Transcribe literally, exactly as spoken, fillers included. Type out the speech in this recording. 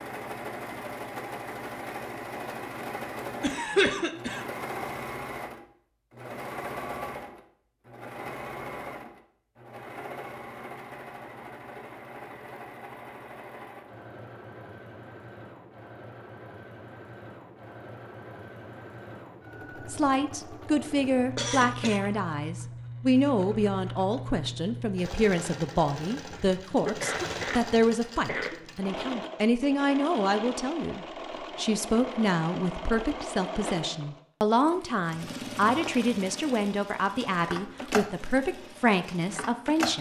Slight, good figure, black hair and eyes. We know beyond all question from the appearance of the body, the corpse, that there was a fight, an encounter. Anything I know, I will tell you. She spoke now with perfect self-possession. A long time, I'd treated Mister Wendover of the Abbey with the perfect frankness of friendship.